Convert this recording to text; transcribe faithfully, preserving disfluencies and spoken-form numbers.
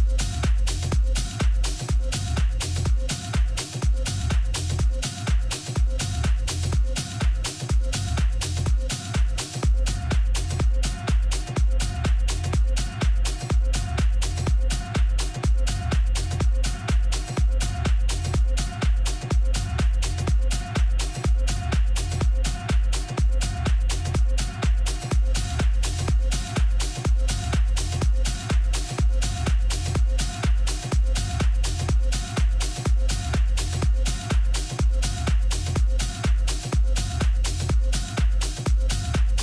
(no speech)